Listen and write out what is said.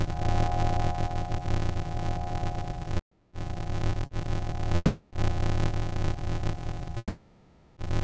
(no speech)